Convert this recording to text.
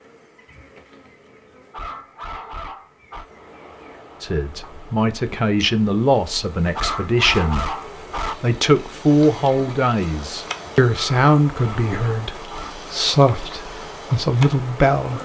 might occasion the loss of an expedition. They took 4 whole days. A sound could be heard, soft as a little bell.